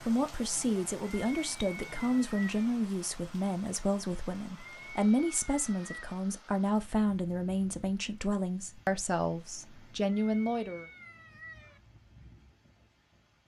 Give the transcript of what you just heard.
From what proceeds, it will be understood that combs were in general use with men as well as with women, and many specimens of combs are now found in the remains of ancient dwellings. Ourselves, genuine loiterer.